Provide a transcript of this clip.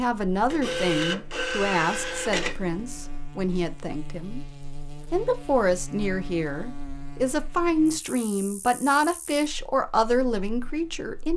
"I have another thing to ask," said the prince, when he had thanked him. "In the forest near here is a fine stream, but not a fish or other living creature in